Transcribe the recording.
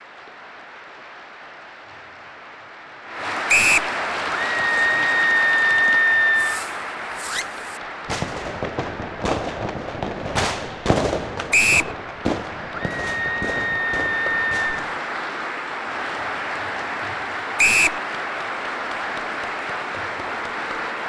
(no speech)